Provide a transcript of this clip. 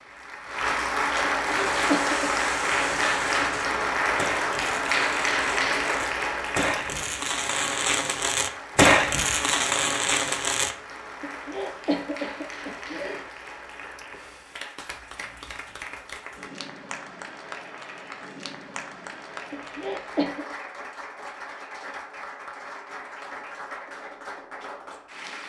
(no speech)